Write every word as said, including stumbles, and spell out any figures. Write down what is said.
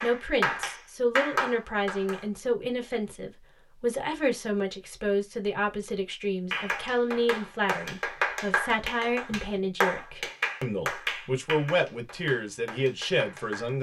No prince, so little enterprising and so inoffensive, was ever so much exposed to the opposite extremes of calumny and flattery, of satire and panegyric, which were wet with tears that he had shed for his ungodly